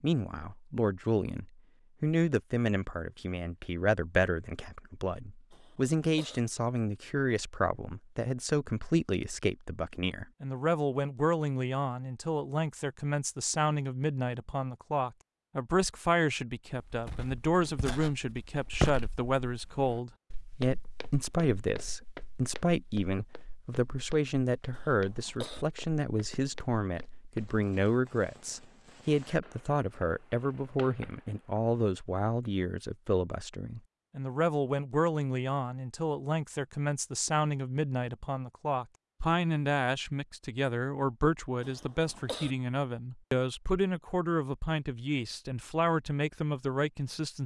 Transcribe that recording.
Meanwhile, Lord Julian, who knew the feminine part of humanity rather better than Captain Blood, was engaged in solving the curious problem that had so completely escaped the buccaneer. And the revel went whirlingly on until at length there commenced the sounding of midnight upon the clock. A brisk fire should be kept up, and the doors of the room should be kept shut if the weather is cold. Yet, in spite of this, in spite even of the persuasion that to her this reflection that was his torment could bring no regrets, he had kept the thought of her ever before him in all those wild years of filibustering. And the revel went whirlingly on until at length there commenced the sounding of midnight upon the clock. Pine and ash mixed together, or birchwood, is the best for heating an oven. Put in 1/4 of a pint of yeast and flour to make them of the right consistency